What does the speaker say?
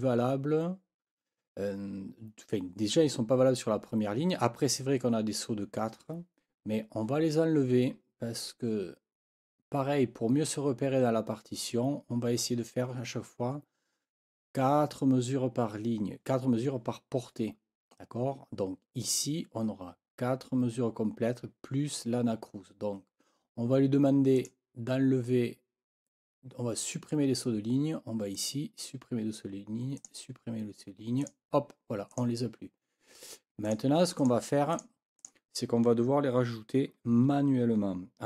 valables. Déjà, ils ne sont pas valables sur la première ligne. Après, c'est vrai qu'on a des sauts de 4, mais on va les enlever parce que, pareil, pour mieux se repérer dans la partition, on va essayer de faire à chaque fois 4 mesures par ligne, 4 mesures par portée. D'accord? Donc ici, on aura 4 mesures complètes plus l'anacrouse. Donc, on va lui demander d'enlever, on va supprimer les sauts de ligne. On va ici supprimer les sauts de ligne, supprimer les sauts de ligne. Hop, voilà, on les a plus. Maintenant, ce qu'on va faire, c'est qu'on va devoir les rajouter manuellement.